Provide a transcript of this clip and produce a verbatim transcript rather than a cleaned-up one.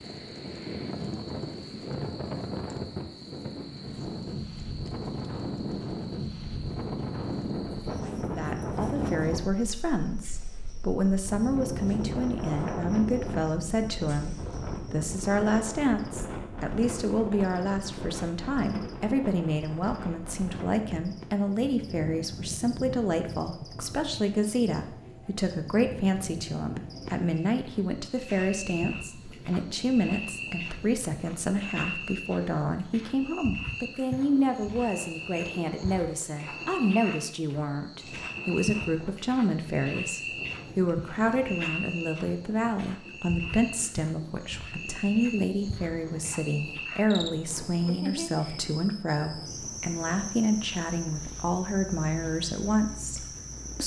That all the fairies were his friends. But when the summer was coming to an end, Robin Goodfellow said to him, "This is our last dance. At least it will be our last for some time." Everybody made him welcome and seemed to like him, and the lady fairies were simply delightful, especially Gazeta, who took a great fancy to him. At midnight he went to the fairies' dance, and at two minutes and three seconds and a half before dawn he came home. "But then you never was any great hand at noticing. I've noticed you weren't." It was a group of gentlemen fairies, who were crowded around a lily of the valley, on the bent stem of which a tiny lady fairy was sitting, airily swinging herself to and fro, and laughing and chatting with all her admirers at once.